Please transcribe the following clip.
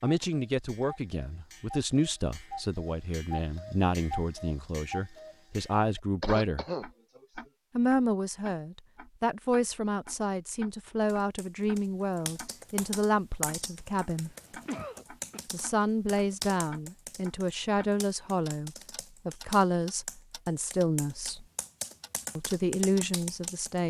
"I'm itching to get to work again, with this new stuff," said the white-haired man, nodding towards the enclosure. His eyes grew brighter. A murmur was heard. That voice from outside seemed to flow out of a dreaming world into the lamplight of the cabin. The sun blazed down into a shadowless hollow of colours and stillness, to the illusions of the stage.